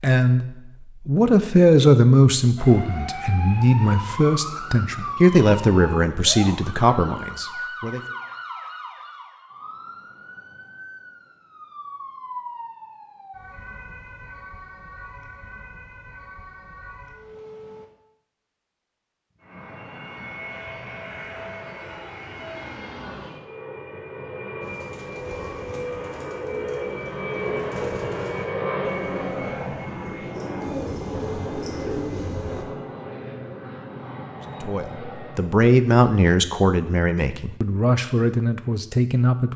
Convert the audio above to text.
And what affairs are the most important and need my first attention? Here they left the river and proceeded to the copper mines, where they... toil. The brave mountaineers courted merrymaking. Would rush for it, and it was taken up at